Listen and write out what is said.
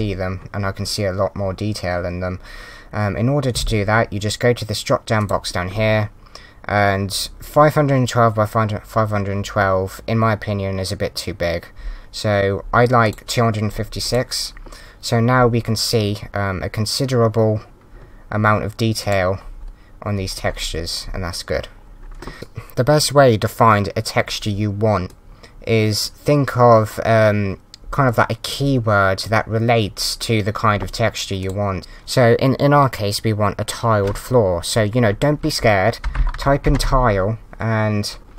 see them, and I can see a lot more detail in them. In order to do that, you just go to this drop down box down here, and 512 by 512 in my opinion is a bit too big, so I like 256. So now we can see a considerable amount of detail on these textures, and that's good. The best way to find a texture you want is think of kind of like a keyword that relates to the kind of texture you want. So in our case, we want a tiled floor. So, you know, don't be scared. Type in tile, and